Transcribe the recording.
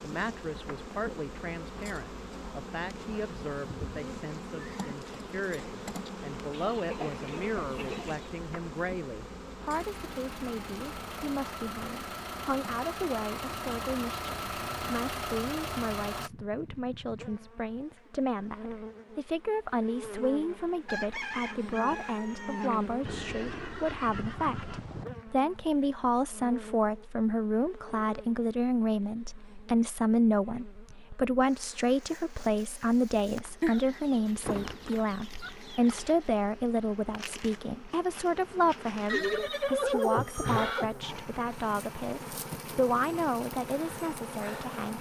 The mattress was partly transparent, a fact he observed with a sense of insecurity, and below it was a mirror reflecting him grayly. Hard as the case may be, he must be home, hung out of the way of further mischief. My spoons, my wife's throat, my children's brains demand that. The figure of Undy swinging from a gibbet at the broad end of Lombard Street would have an effect. Then came the hall's sun forth from her room clad in glittering raiment, and summoned no one, but went straight to her place on the dais under her namesake, the lamp, and stood there a little without speaking. I have a sort of love for him, as he walks about wretched with that dog of his, though I know that it is necessary to hang